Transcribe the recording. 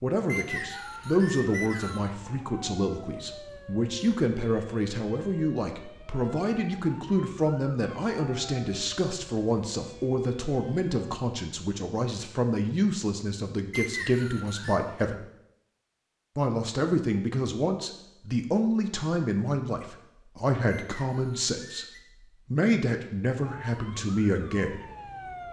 Whatever the case, those are the words of my frequent soliloquies, which you can paraphrase however you like, provided you conclude from them that I understand disgust for oneself or the torment of conscience which arises from the uselessness of the gifts given to us by heaven. I lost everything because once, the only time in my life, I had common sense. May that never happen to me again.